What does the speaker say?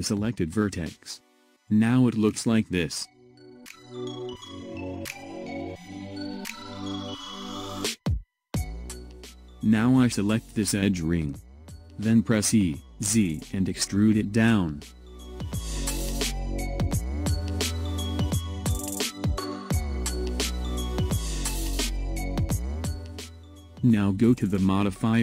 selected vertex. Now it looks like this. Now I select this edge ring. Then press E, Z and extrude it down. Now go to the modifier